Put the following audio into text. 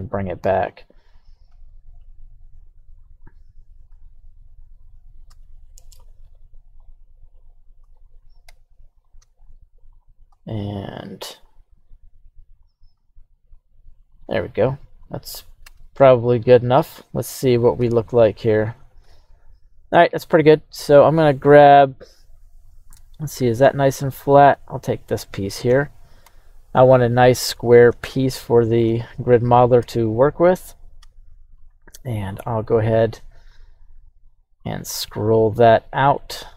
bring it back. And there we go. That's probably good enough. Let's see what we look like here. Alright, that's pretty good. So I'm going to grab, let's see, is that nice and flat? I'll take this piece here. I want a nice square piece for the grid modeler to work with. And I'll go ahead and scroll that out.